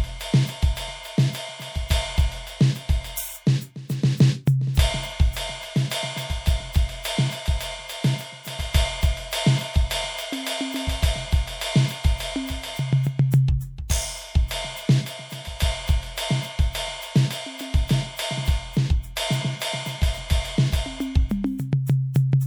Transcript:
(no speech)